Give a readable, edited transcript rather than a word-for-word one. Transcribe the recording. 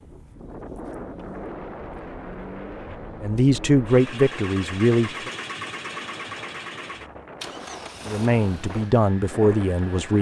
And these two great victories really remained to be done before the end was reached.